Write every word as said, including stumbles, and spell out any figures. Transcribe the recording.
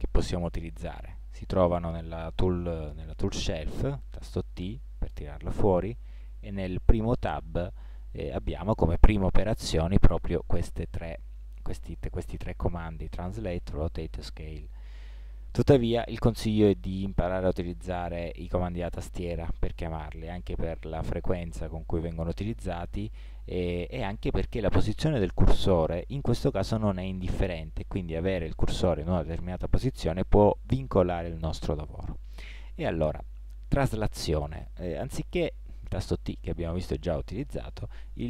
che possiamo utilizzare. Si trovano nella tool, nella tool shelf, tasto T per tirarla fuori, e nel primo tab eh, abbiamo come prime operazioni proprio queste tre, questi, questi tre comandi, translate, rotate e scale. Tuttavia il consiglio è di imparare a utilizzare i comandi a tastiera per chiamarli, anche per la frequenza con cui vengono utilizzati e, e anche perché la posizione del cursore in questo caso non è indifferente, quindi avere il cursore in una determinata posizione può vincolare il nostro lavoro. E allora, traslazione, eh, anziché il tasto T che abbiamo visto già utilizzato, il